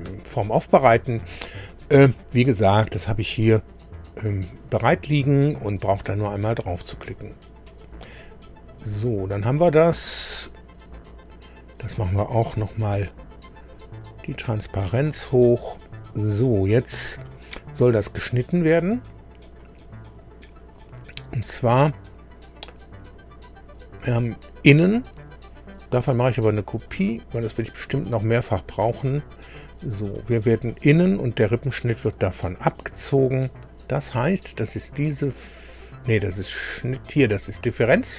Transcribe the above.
vorm Aufbereiten. Wie gesagt, das habe ich hier bereit liegen und brauche da nur einmal drauf zu klicken. So, dann haben wir das. Das machen wir auch nochmal die Transparenz hoch. So, jetzt soll das geschnitten werden. Und zwar, wir haben innen, davon mache ich aber eine Kopie, weil das werde ich bestimmt noch mehrfach brauchen. So, wir werden innen und der Rippenschnitt wird davon abgezogen. Das heißt, das ist diese, nee, das ist Schnitt hier, das ist Differenz.